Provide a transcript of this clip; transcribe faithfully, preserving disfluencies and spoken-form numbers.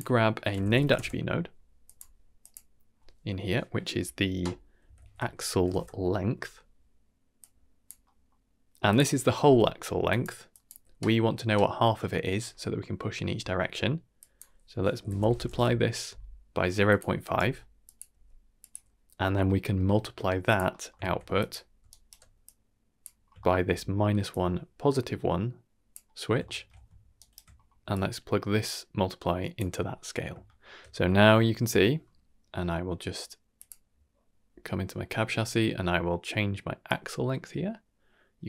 grab a named attribute node in here, which is the axle length. And this is the whole axle length. We want to know what half of it is so that we can push in each direction. So let's multiply this by zero point five. And then we can multiply that output by this minus one, positive one switch. And let's plug this multiply into that scale. So now you can see, and I will just come into my cab chassis and I will change my axle length here.